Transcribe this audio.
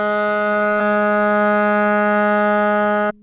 (no speech)